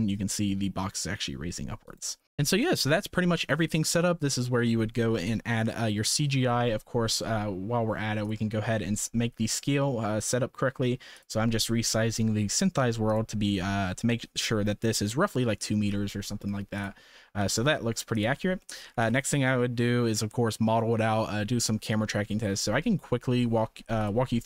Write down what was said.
you can see the box is actually raising upwards. And so yeah, so that's pretty much everything set up. This is where you would go and add your CGI. Of course, while we're at it, we can go ahead and make the scale set up correctly. So I'm just resizing the Synthize world to be to make sure that this is roughly like 2 meters or something like that. So that looks pretty accurate. Next thing I would do is, of course, model it out, do some camera tracking tests. So I can quickly walk you